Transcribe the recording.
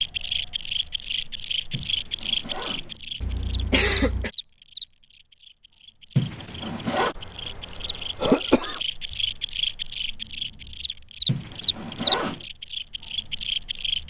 (no speech)